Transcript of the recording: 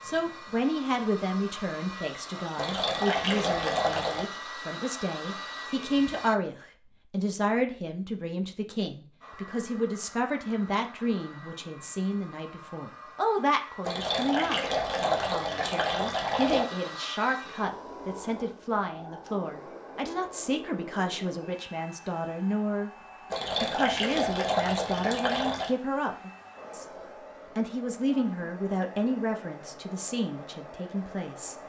So when he had with them returned thanks to God, with misery and grief, from this day, he came to Arioch, and desired him to bring him to the king, because he would discover to him that dream which he had seen the night before. "Oh, that quarter is coming off," cried Ptolemy cheerfully, giving it a sharp cut that sent it flying on the floor. "I did not seek her because she was a rich man's daughter, nor because she is a rich man's daughter would I give her up." And he was leaving her without any reference to the scene which had taken place.